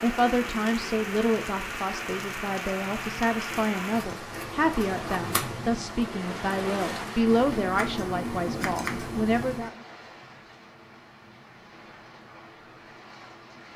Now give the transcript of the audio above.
If other times so little it doth cost thee, replied Beowulf, to satisfy another, happy art thou, thus speaking of thy will. Below there I shall likewise fall, whenever thou...